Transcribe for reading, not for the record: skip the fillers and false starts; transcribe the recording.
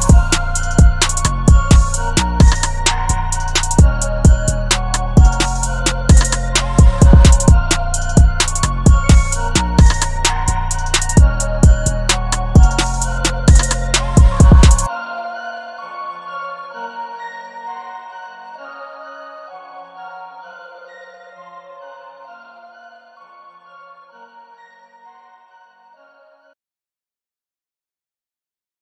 (no speech)